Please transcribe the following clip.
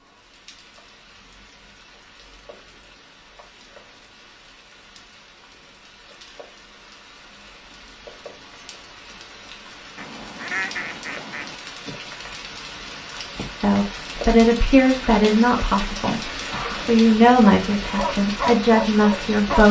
So, but it appears that is not possible. For you know, my dear captain, a judge must hear both